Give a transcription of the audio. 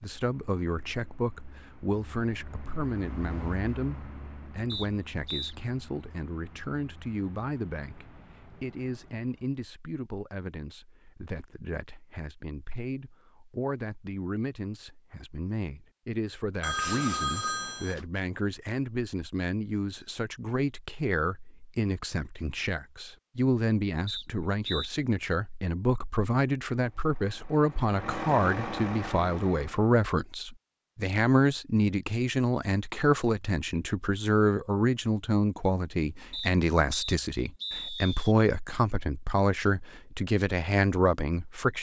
The stub of your checkbook will furnish a permanent memorandum, and when the check is canceled and returned to you by the bank, it is an indisputable evidence that the debt has been paid or that the remittance has been made. It is for that reason that bankers and businessmen use such great care in accepting checks. You will then be asked to write your signature in a book provided for that purpose or upon a card to be filed away for reference. The hammers need occasional and careful attention to preserve original tone quality and elasticity. Employ a competent polisher to give it a hand-rubbing friction.